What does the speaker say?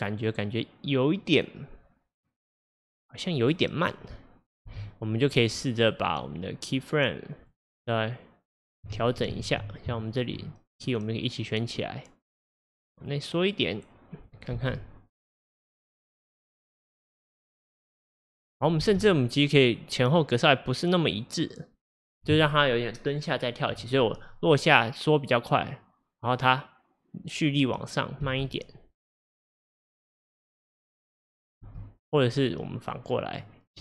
感觉有一点，好像有一点慢，我们就可以试着把我们的 keyframe 再调整一下，像我们这里 key 我们可以一起选起来，那缩一点看看。好，我们甚至我们其实可以前后格式还不是那么一致，就让它有点蹲下再跳起，所以我落下缩比较快，然后它蓄力往上慢一点，或者是我们反过来。